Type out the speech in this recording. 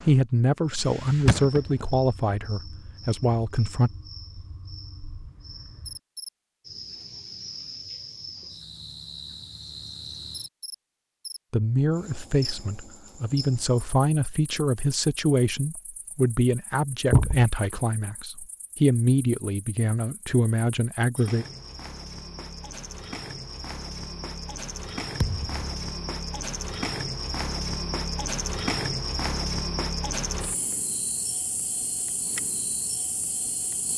He had never so unreservedly qualified her as while confronting. The mere effacement of even so fine a feature of his situation would be an abject anticlimax. He immediately began to imagine aggravated.